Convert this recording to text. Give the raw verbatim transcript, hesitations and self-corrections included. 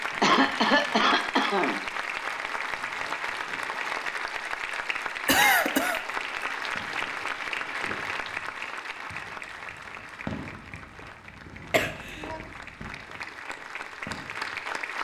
(no speech)